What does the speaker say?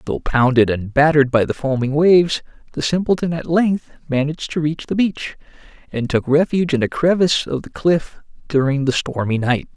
Though pounded and battered by the foaming waves, the simpleton at length managed to reach the beach, and took refuge in a crevice of the cliff during the stormy night.